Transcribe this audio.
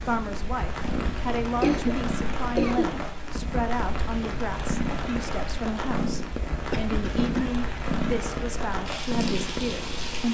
Farmer's Wife had a large piece of fine linen spread out on the grass a few steps from the house, and in the evening this was found to have disappeared.